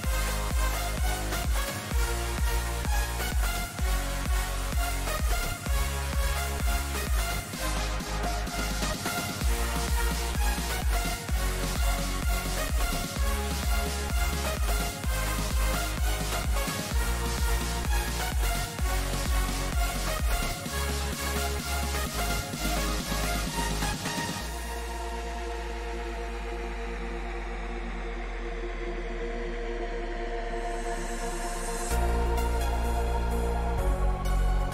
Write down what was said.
(no speech)